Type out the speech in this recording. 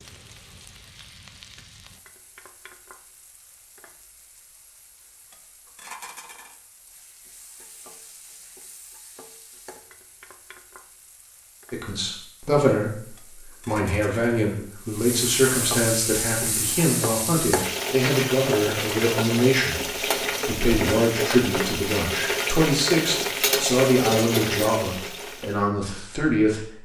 Governor, Mynheer Valiant, who relates a circumstance that happened to him while hunting. They had a governor of their own nation, who paid large tribute to the Dutch. 26th saw the island of Java, and on the 30th